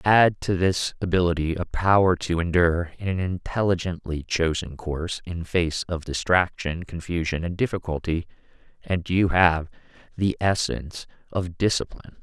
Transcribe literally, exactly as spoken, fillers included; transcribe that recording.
Add to this ability a power to endure in an intelligently chosen course in face of distraction, confusion, and difficulty, and you have the essence of discipline.